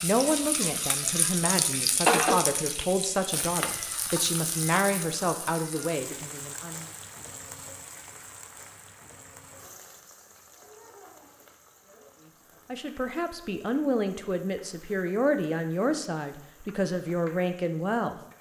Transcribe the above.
No one looking at them could have imagined that such a father could have told such a daughter that she must marry herself out of the way because of an I should perhaps be unwilling to admit superiority on your side because of your rank and wealth.